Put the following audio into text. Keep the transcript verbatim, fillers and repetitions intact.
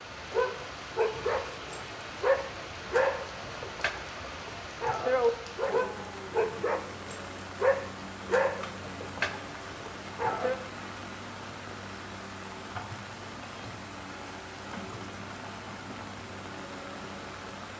Throw.